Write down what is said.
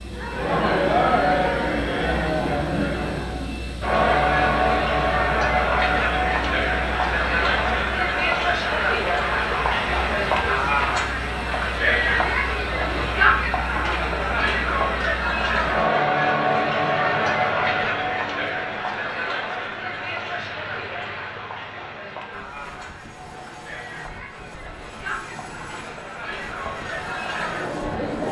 (no speech)